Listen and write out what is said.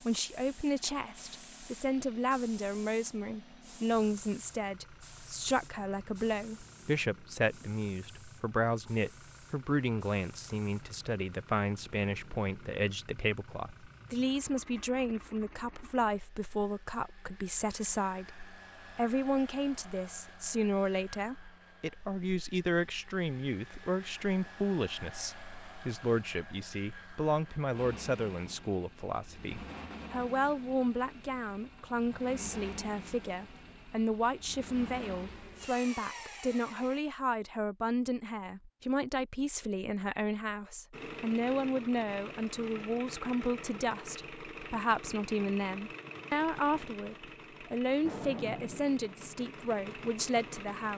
When she opened the chest, the scent of lavender and rosemary, long since dead, struck her like a blow. Bishop sat bemused, her brows knit, her brooding glance seeming to study the fine Spanish point that edged the tablecloth. The lees must be drained from the cup of life before the cup could be set aside. Everyone came to this, sooner or later. It argues either extreme youth or extreme foolishness. His lordship, you see, belonged to my Lord Sutherland's school of philosophy. Her well-worn black gown clung closely to her figure, and the white chiffon veil, thrown back, did not wholly hide her abundant hair. She might die peacefully in her own house, and no one would know until the walls crumbled to dust, perhaps not even then. An hour afterward, a lone figure ascended the steep road which led to the house.